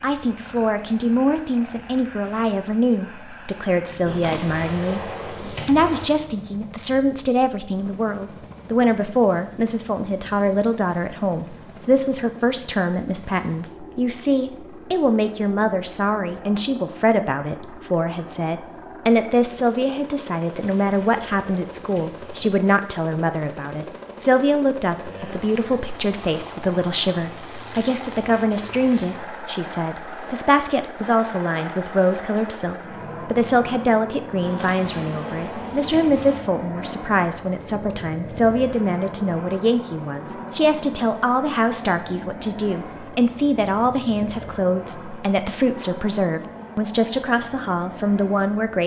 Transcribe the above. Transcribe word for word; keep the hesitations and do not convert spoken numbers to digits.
"I think Flora can do more things than any girl I ever knew," declared Sylvia admiringly. "And I was just thinking if the servants did everything in the world." The winter before, Missus Fulton had taught her little daughter at home, so this was her first term at Miss Patten's. "You see, it will make your mother sorry, and she will fret about it," Flora had said. And at this Sylvia had decided that no matter what happened at school, she would not tell her mother about it. Sylvia looked up at the beautiful pictured face with a little shiver. "I guess that the governess dreamed it," she said. This basket was also lined with rose-colored silk, but the silk had delicate green vines running over it. Mister and Missus Fulton were surprised when at supper time Sylvia demanded to know what a Yankee was. "She has to tell all the house darkies what to do, and see that all the hands have clothes, and that the fruits are preserved," was just across the hall from the one where Grace